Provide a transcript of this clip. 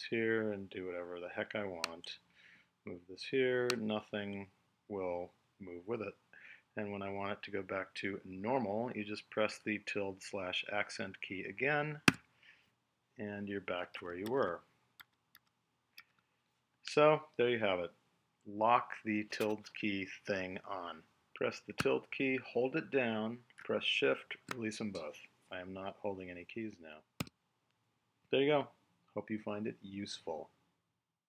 here and do whatever the heck I want. Move this here, nothing will move with it. And when I want it to go back to normal, you just press the ~accent key again, and you're back to where you were. So there you have it. Lock the tilde key thing on. Press the tilde key, hold it down, press shift, release them both. I am not holding any keys now. There you go. Hope you find it useful.